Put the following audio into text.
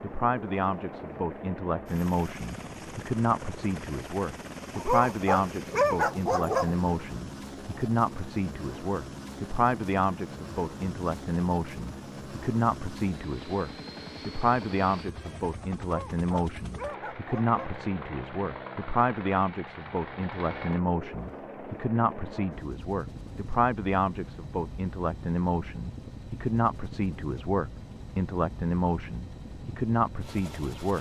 Deprived of the objects of both intellect and emotion, he could not proceed to his work. Deprived of the objects of both intellect and emotion, he could not proceed to his work. Deprived of the objects of both intellect and emotion, he could not proceed to his work. Deprived of the objects of both intellect and emotion, he could not proceed to his work. Deprived of the objects of both intellect and emotion, he could not proceed to his work. Deprived of the objects of both intellect and emotion, he could not proceed to his work. Intellect and emotion, he could not proceed to his work.